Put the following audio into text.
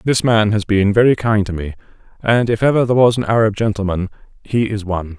This man has been very kind to me, and if ever there was an Arab gentleman, he is one.